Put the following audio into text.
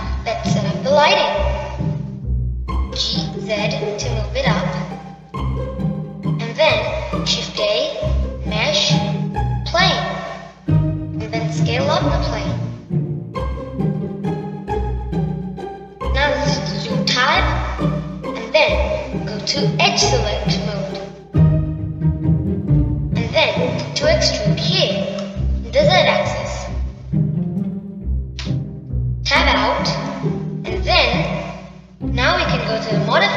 Let's set up the lighting. GZ to move it up. And then Shift A, Mesh, Plane. And then scale up the plane. Now let's do Type. And then go to Edge Select mode. And then to Extrude here in the Z axis. Tab out. And then now we can go to the Modify